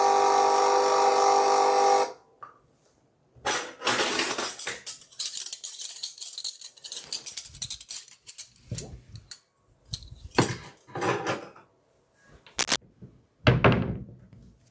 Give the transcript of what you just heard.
(no speech)